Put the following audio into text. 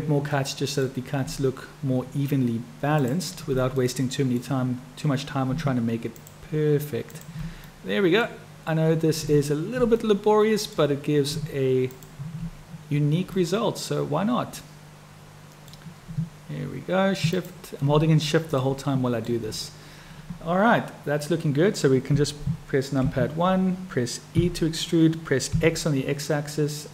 more cuts just so that the cuts look more evenly balanced without wasting too much time on trying to make it perfect. There we go. I know this is a little bit laborious, but it gives a unique result, so why not? Here we go, shift. I'm holding in shift the whole time while I do this. All right, that's looking good. So we can just press numpad 1, press E to extrude, press X on the X-axis,